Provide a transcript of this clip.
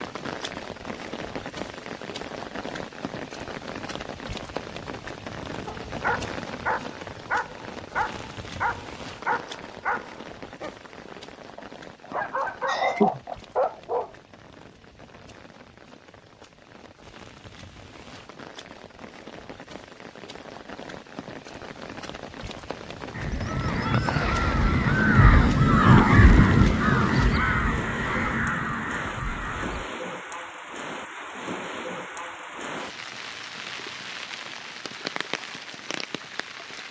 (no speech)